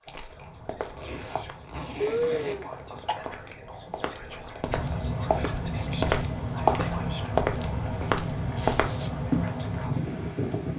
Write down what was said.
(no speech)